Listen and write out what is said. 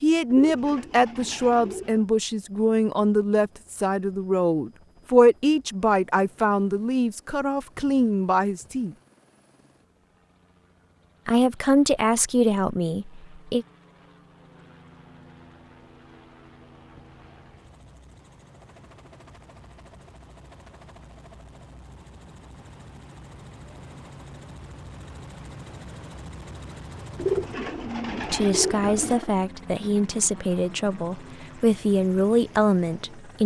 He had nibbled at the shrubs and bushes growing on the left side of the road, for at each bite I found the leaves cut off clean by his teeth. I have come to ask you to help me. To disguise the fact that he anticipated trouble with the unruly element